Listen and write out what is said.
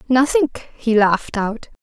"Nothing," he laughed out.